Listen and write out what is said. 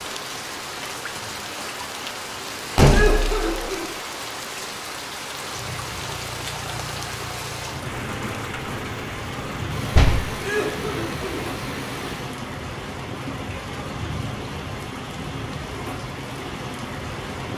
(no speech)